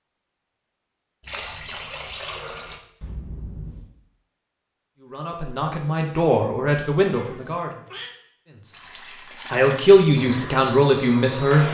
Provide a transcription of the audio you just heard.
You run up and knock at my door, or at the window from the garden. I'll kill you, you scoundrel, if you miss her.